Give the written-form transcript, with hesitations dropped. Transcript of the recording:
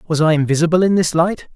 Was I invisible in this light?